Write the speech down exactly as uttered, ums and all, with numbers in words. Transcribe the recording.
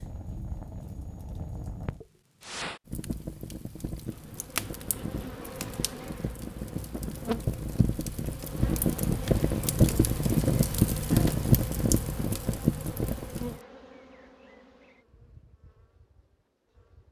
(no speech)